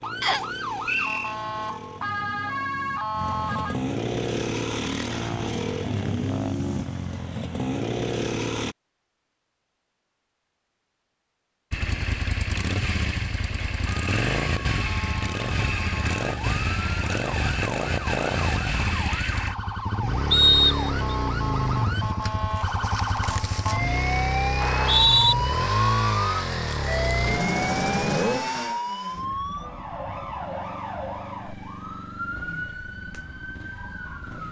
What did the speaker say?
(no speech)